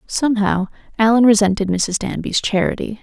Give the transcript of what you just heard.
Somehow, Alan resented Mrs. Danby's charity.